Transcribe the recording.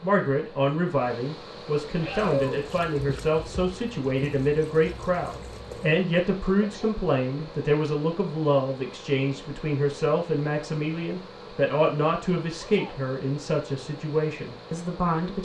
Margaret, on reviving, was confounded at finding herself so situated amid a great crowd. And yet the prudes complained that there was a look of love exchanged between herself and Maximilian that ought not to have escaped her in such a situation. As the bond